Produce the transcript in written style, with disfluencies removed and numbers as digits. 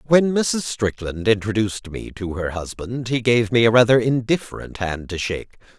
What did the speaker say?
When Mrs. Strickland introduced me to her husband, he gave me a rather indifferent hand to shake.